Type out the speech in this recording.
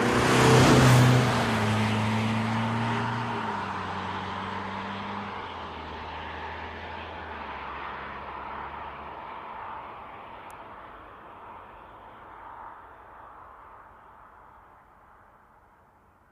(no speech)